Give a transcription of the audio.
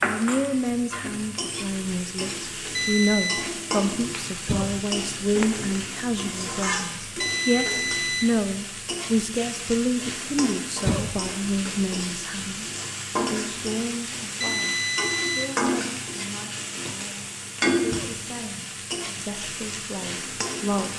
I knew men's hands were playing his lips, you know, from heaps of dry-waste wind and casual grounds. Yet, knowing, we scarce believed it kindled so by these men's hands. These flames of fire, still left in my fire, is the same, zestful flame, love